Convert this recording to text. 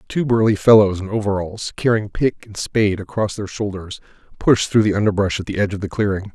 Two burly fellows in overalls, carrying pick and spade across their shoulders, pushed through the underbrush at the edge of the clearing.